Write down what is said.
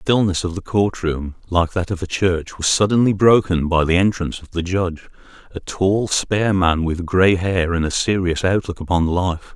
The stillness of the courtroom, like that of a church, was suddenly broken by the entrance of the judge, a tall, spare man with grey hair and a serious outlook upon life.